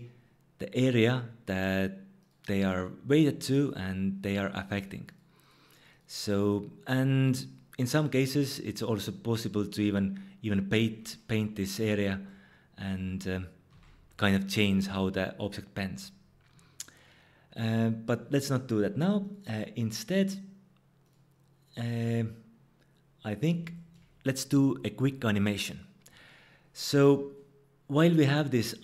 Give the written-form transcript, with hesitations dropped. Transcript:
the area that they are weighted to and they are affecting. So, and in some cases, it's also possible to even paint this area and kind of change how the object bends. But let's not do that now. Instead, I think let's do a quick animation. So while we have this